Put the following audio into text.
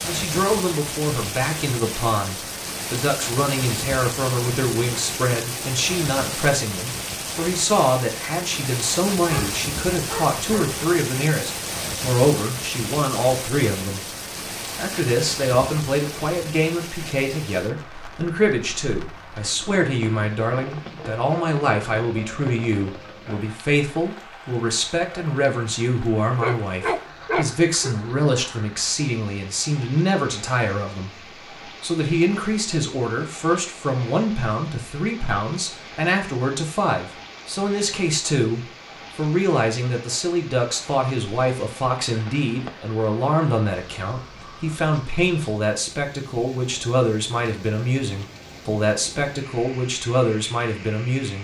When she drove them before her back into the pond, the ducks running in terror from her with their wings spread, and she not pressing them, for he saw that had she been so mighty, she could have caught 2 or 3 of the nearest. Moreover, she won all 3 of them. After this, they often played a quiet game of piquet together, and cribbage too. I swear to you, my darling, that all my life I will be true to you, will be faithful, will respect and reverence you who are my wife. His vixen relished them exceedingly, and seemed never to tire of them, so that he increased his order first from 1 pound to 3 pounds, and afterward to 5. So in this case too, for realizing that the silly ducks thought his wife a fox indeed, and were alarmed on that account, he found painful that spectacle which to others might have been amusing.